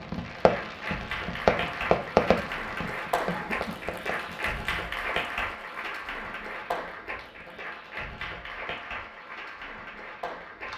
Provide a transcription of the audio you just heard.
(no speech)